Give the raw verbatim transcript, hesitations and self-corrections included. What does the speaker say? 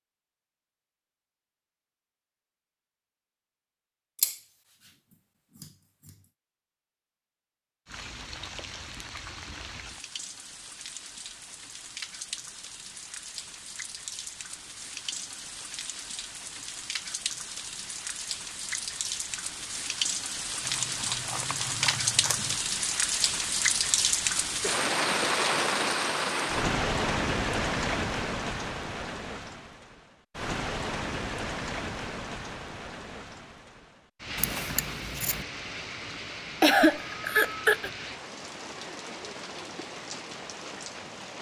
(no speech)